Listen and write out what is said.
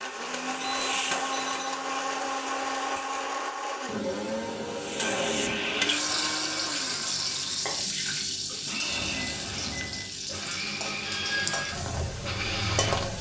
(no speech)